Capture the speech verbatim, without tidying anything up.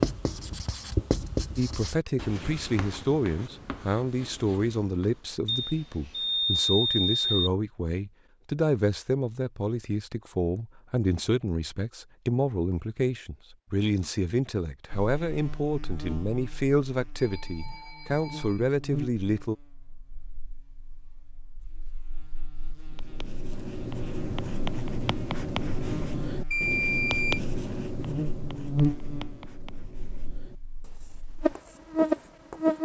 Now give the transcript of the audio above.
The prophetic and priestly historians found these stories on the lips of the people, and sought in this heroic way to divest them of their polytheistic form and, in certain respects, immoral implications. Brilliancy of intellect, however important in many fields of activity, counts for relatively little.